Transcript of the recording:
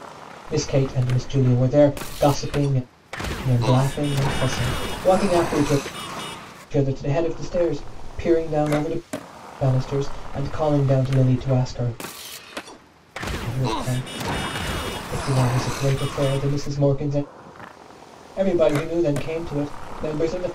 Miss Kate and Miss Julia were there gossiping and laughing and fussing, walking after each other to the head of the stairs, peering down over the banisters and calling down to Lily to ask her. If dinner was a great affair, the Mrs. Morgans and everybody who knew them came to it, members of the